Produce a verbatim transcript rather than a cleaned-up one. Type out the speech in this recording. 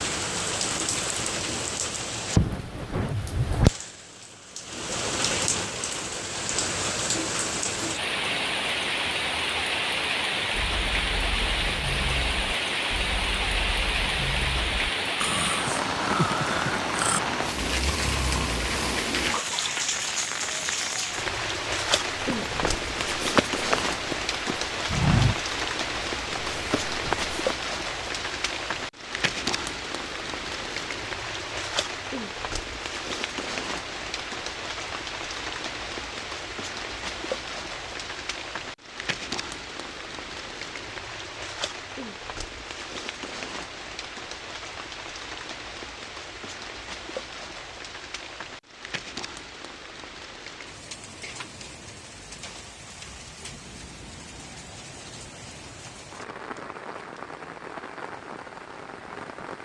(no speech)